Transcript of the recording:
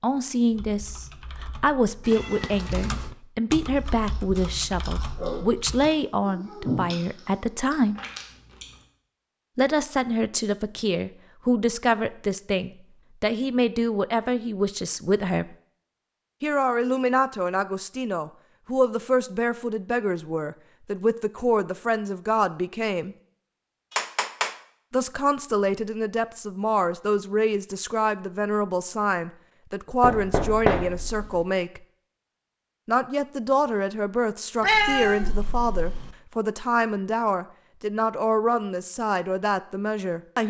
On seeing this, I was filled with anger and beat her back with a shovel which lay on the fire at the time. Let us send her to the fakir who discovered this thing, that he may do whatever he wishes with her. Here are Illuminato and Agostino, who of the first barefooted beggars were, that with the cord the friends of God became. Thus constellated in the depths of Mars, those rays describe the venerable sign that quadrants joining in a circle make. Not yet the daughter at her birth struck fear into the father, for the time and dower did not o'errun this side or that the measure.